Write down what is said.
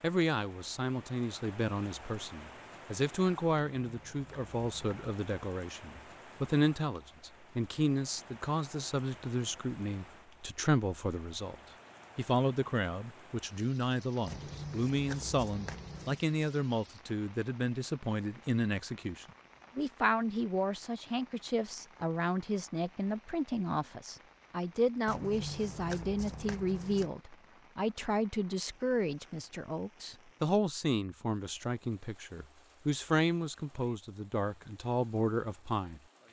Every eye was simultaneously bent on his person, as if to inquire into the truth or falsehood of the declaration, with an intelligence and keenness that caused the subject of their scrutiny to tremble for the result. He followed the crowd, which drew nigh the lodges, gloomy and sullen, like any other multitude that had been disappointed in an execution. We found he wore such handkerchiefs around his neck in the printing office. I did not wish his identity revealed. I tried to discourage Mr. Oakes. The whole scene formed a striking picture, whose frame was composed of the dark and tall border of pine,